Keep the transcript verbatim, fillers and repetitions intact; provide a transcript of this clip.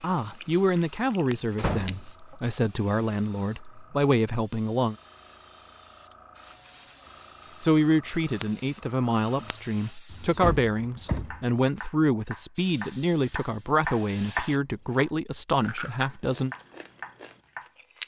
Ah, you were in the cavalry service then, I said to our landlord, by way of helping along. So we retreated an eighth of a mile upstream, took our bearings, and went through with a speed that nearly took our breath away and appeared to greatly astonish a half dozen.